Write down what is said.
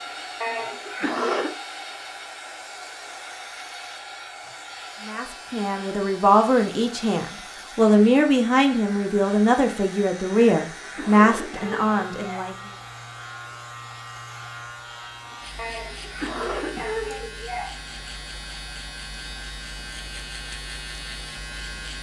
Masked man with a revolver in each hand, while the mirror behind him revealed another figure at the rear, masked and armed in like.